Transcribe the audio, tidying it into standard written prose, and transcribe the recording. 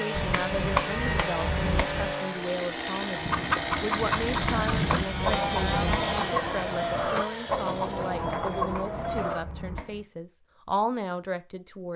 rather than unspelled from the accustomed wail of psalmody, was what made silence and expectation spread like a flowing solemn light over the multitude of upturned faces, all now directed toward